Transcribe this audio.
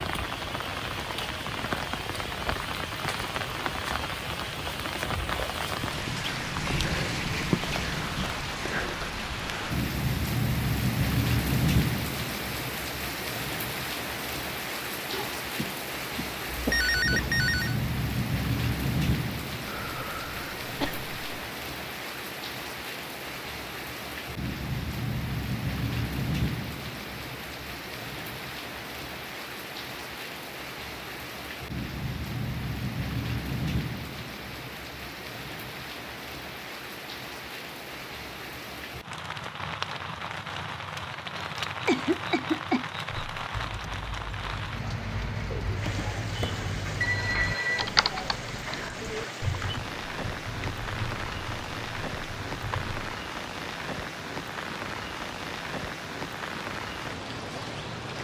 (no speech)